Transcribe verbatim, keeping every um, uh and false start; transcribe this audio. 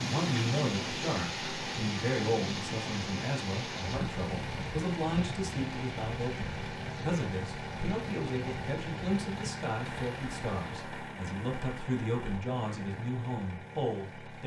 One being morning, dark, being very old and suffering from asthma and heart trouble, was obliged to sleep with his mouth open. Because of this, Pinocchio was able to catch a glimpse of the sky filled with stars, as he looked up through the open jaws of his new home, cold,